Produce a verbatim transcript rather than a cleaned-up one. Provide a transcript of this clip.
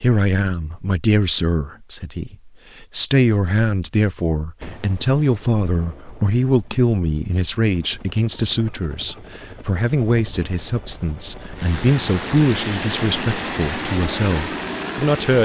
"Here I am, my dear sir," said he. "Stay your hand, therefore, and tell your father, or he will kill me in his rage against the suitors, for having wasted his substance, and been so foolishly disrespectful to yourself." "Do not hurt